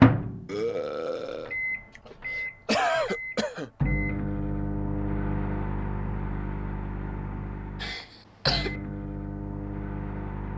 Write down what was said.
(no speech)